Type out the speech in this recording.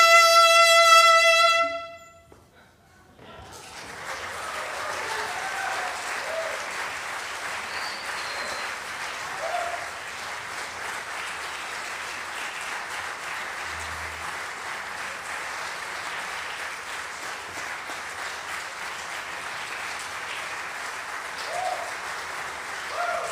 (no speech)